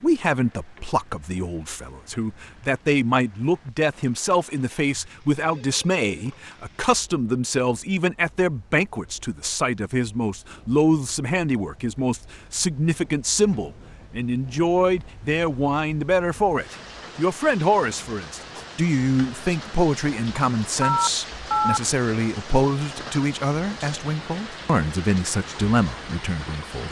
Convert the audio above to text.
We haven't the pluck of the old fellows, who, that they might look death himself in the face without dismay, accustomed themselves even at their banquets to the sight of his most loathsome handiwork, his most significant symbol, and enjoyed their wine the better for it. Your friend Horace, for instance. Do you think poetry and common sense necessarily opposed to each other? Asked Wingfold. Warns of any such dilemma, returned Wingfold.